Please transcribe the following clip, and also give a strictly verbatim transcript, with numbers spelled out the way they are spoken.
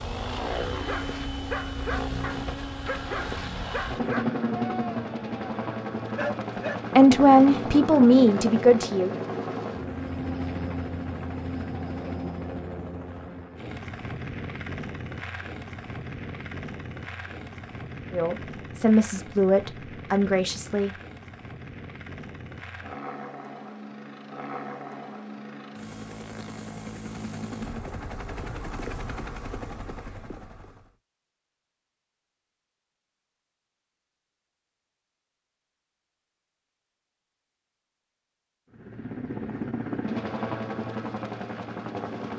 And when people mean to be good to you. Said Missus Blewett ungraciously.